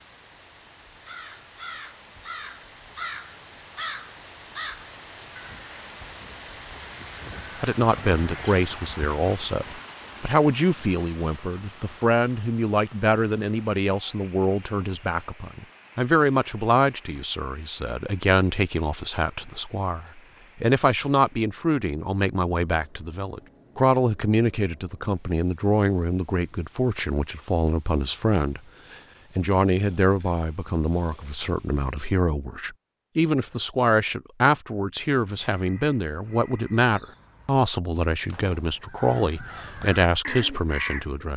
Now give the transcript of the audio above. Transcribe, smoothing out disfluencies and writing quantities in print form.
Had it not been that Grace was there also. But how would you feel, he whimpered, if the friend whom you liked better than anybody else in the world turned his back upon you? I'm very much obliged to you, sir, he said, again taking off his hat to the squire. And if I shall not be intruding, I'll make my way back to the village. Cradell had communicated to the company in the drawing-room the great good fortune which had fallen upon his friend, and Johnny had thereby become the mark of a certain amount of hero worship. Even if the squire should afterwards hear of his having been there, what would it matter? Possible that I should go to Mr. Crawley and ask his permission to address